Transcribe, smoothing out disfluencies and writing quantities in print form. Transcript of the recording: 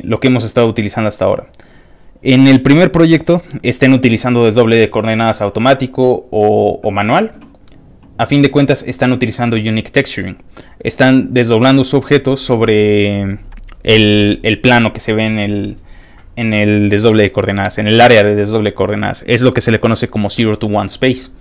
lo que hemos estado utilizando hasta ahora. En el primer proyecto estén utilizando desdoble de coordenadas automático o manual. A fin de cuentas están utilizando Unique Texturing. Están desdoblando su objeto sobre el plano que se ve en el desdoble de coordenadas, en el área de desdoble de coordenadas. Es lo que se le conoce como 0 to 1 space.